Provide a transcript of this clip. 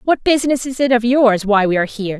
What business is it of yours why we are here?